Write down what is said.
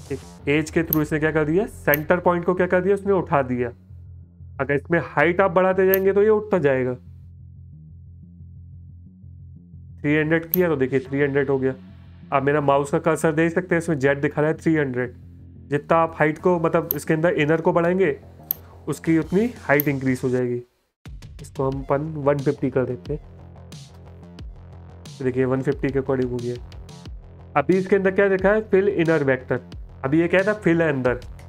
एक एज के थ्रू इसने क्या कर दिया, सेंटर पॉइंट को क्या कर दिया, उसने उठा दिया। अगर इसमें हाइट आप बढ़ाते जाएंगे तो ये उठता जाएगा। 300 किया तो देखिए 300 हो गया। आप मेरा माउस का कर्सर देख सकते हैं, इसमें जेड दिखा रहा है 300। जितना आप हाइट को मतलब इसके अंदर इनर को बढ़ाएंगे उसकी उतनी हाइट इंक्रीज हो जाएगी। इसको हम 150 कर देते हैं, देखिए 150 के अकॉर्डिंग हो गया। अभी इसके अंदर क्या देखा है, फिल इनर वेक्टर। अभी ये क्या था, फिल है अंदर,